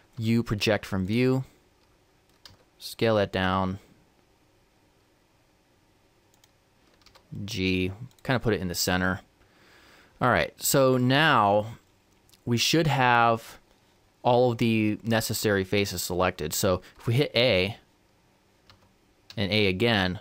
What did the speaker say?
U project from view. Scale that down. G, kind of put it in the center. All right, so now we should have all of the necessary faces selected. So if we hit A and A again,